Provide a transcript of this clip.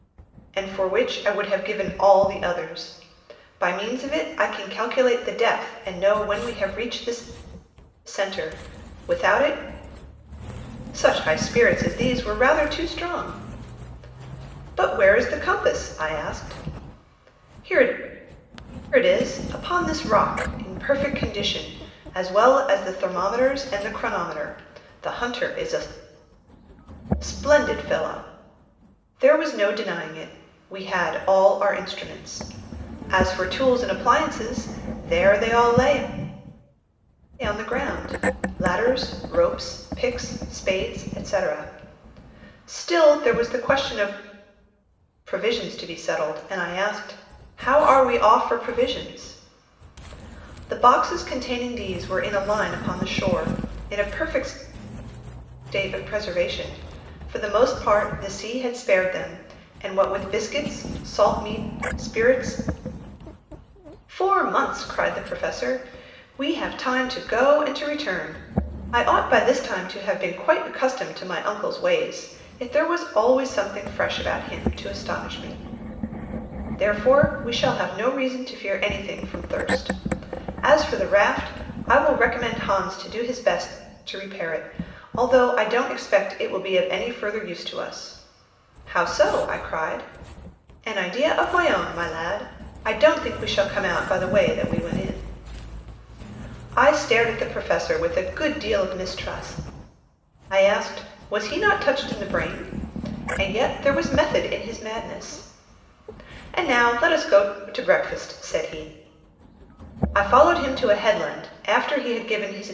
and for which I would have given all the others. By means of it, I can calculate the depth and know when we have reached this center. Without it, such high spirits as these were rather too strong. But where is the compass? I asked. Here it is, upon this rock, in perfect condition, as well as the thermometers and the chronometer. The hunter is a splendid fellow. There was no denying it. We had all our instruments. As for tools and appliances, there they all lay on the ground. Ladders, ropes, picks, spades, etc. Still, there was the question of provisions to be settled, and I asked, how are we off for provisions? The boxes containing these were in a line upon the shore, in a perfect state of preservation. For the most part, the sea had spared them, and what with biscuits, salt meat, spirits... 4 months, cried the professor. We have time to go and to return. I ought by this time to have been quite accustomed to my uncle's ways, yet there was always something fresh about him to astonish me. Therefore, we shall have no reason to fear anything from thirst. As for the raft, I will recommend Hans to do his best to repair it, although I don't expect it will be of any further use to us. How so? I cried. An idea of my own, my lad. I don't think we shall come out by the way that we went in. I stared at the professor with a good deal of mistrust. I asked, was he not touched in the brain? And yet there was method in his madness. And now let us go to breakfast, said he. I followed him to a headland, after he had given his